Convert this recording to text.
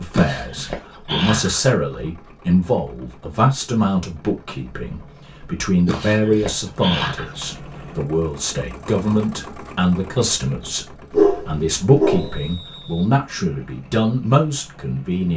affairs will necessarily involve a vast amount of bookkeeping between the various authorities, the world state government and the customers, and this bookkeeping will naturally be done most conveniently